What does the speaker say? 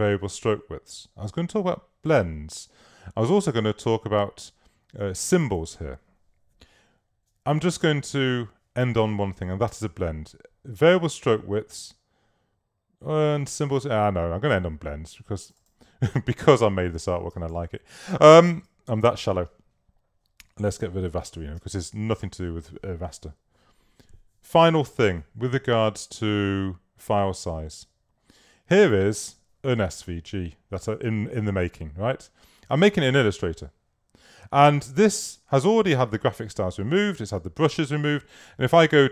variable stroke widths. I was going to talk about blends. I was also going to talk about symbols here. I'm just going to end on one thing, and that is a blend. Variable stroke widths and symbols. No, I'm going to end on blends because because I made this artwork and I like it. I'm that shallow. Let's get rid of Vastarino because there's nothing to do with Vasta. Final thing with regards to file size. Here is an SVG that's in the making, right? I'm making it in Illustrator. And this has already had the graphic styles removed, it's had the brushes removed, and if I go